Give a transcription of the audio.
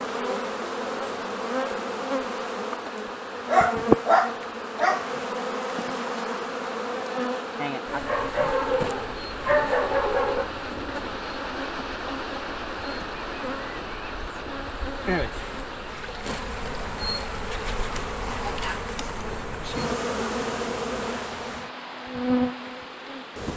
Dang it. Good.